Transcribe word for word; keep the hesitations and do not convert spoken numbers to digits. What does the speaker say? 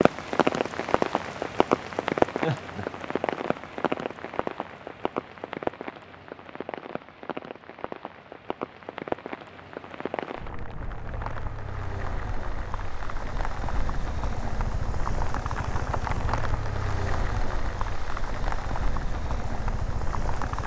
(no speech)